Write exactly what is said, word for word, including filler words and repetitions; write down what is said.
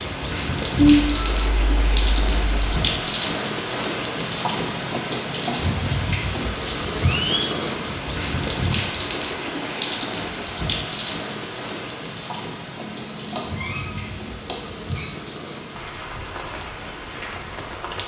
(no speech)